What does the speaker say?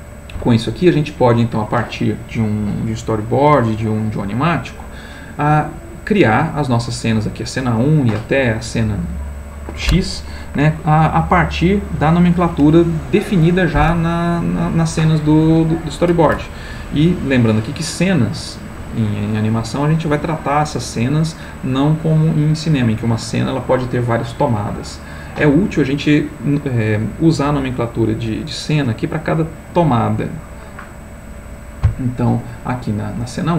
Com isso aqui a gente pode então, a partir de um storyboard, de um animático, criar as nossas cenas aqui, a cena 1 e até a cena X, né, a partir da nomenclatura definida já nas cenas do storyboard. E lembrando aqui que cenas em animação a gente vai tratar essas cenas não como em cinema, em que uma cena ela pode ter várias tomadas. É útil a gente usar a nomenclatura de cena aqui para cada tomada. Então aqui na cena